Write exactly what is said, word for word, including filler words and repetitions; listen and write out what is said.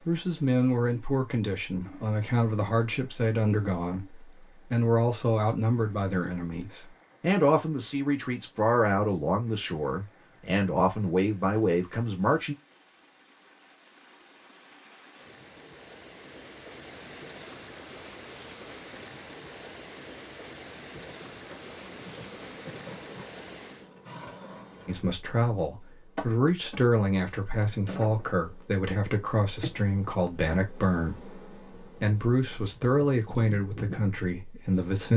Bruce's men were in poor condition on account of the hardships they had undergone, and were also outnumbered by their enemies. And often the sea retreats far out along the shore, and often wave by wave comes marching. Must travel. But to reach Stirling after passing Falkirk, they would have to cross a stream called Bannock Burn, and Bruce was thoroughly acquainted with the country in the vicinity